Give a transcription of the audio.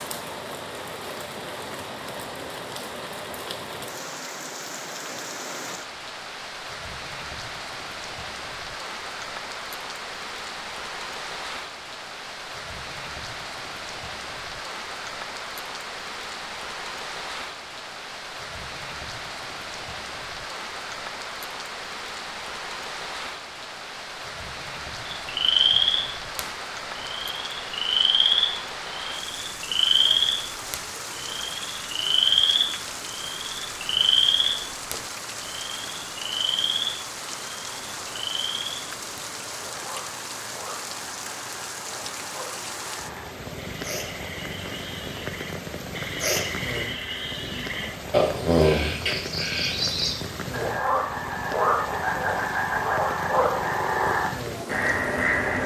(no speech)